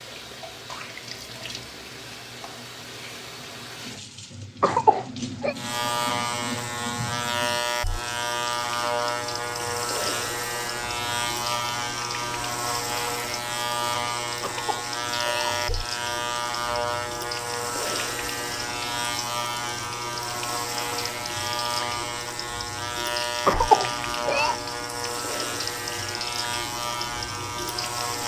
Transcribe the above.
(no speech)